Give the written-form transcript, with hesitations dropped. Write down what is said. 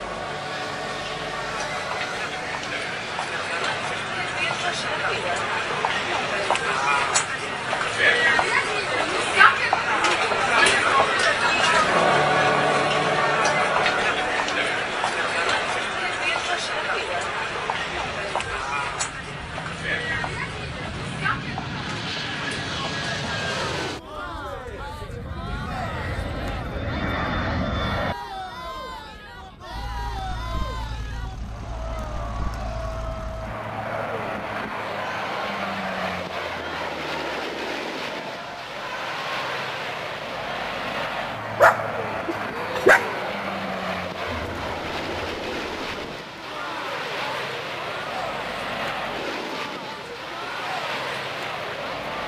(no speech)